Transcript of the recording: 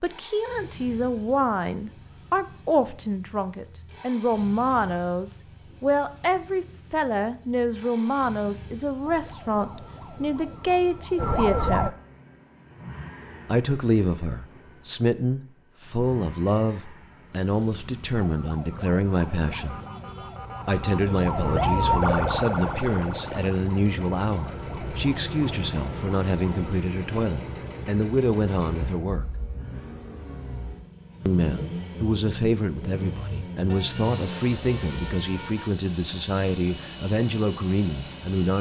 But Chianti's wine are often drunken, and Romano's, well, every fella knows Romano's is a restaurant near the Gaiety Theatre. I took leave of her, smitten, full of love, and almost determined on declaring my passion. I tendered my apologies for my sudden appearance at an unusual hour. She excused herself for not having completed her toilet, and the widow went on with her work. A young man who was a favorite with everybody and was thought a free thinker because he frequented the society of Angelo Carini and Leonardo